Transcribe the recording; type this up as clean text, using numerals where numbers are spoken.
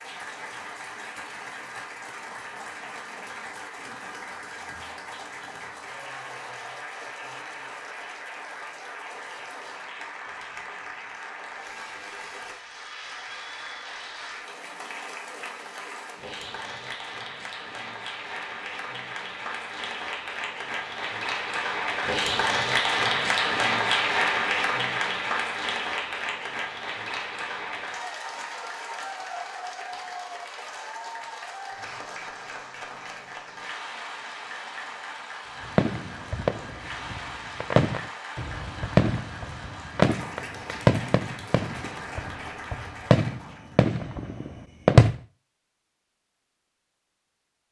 (no speech)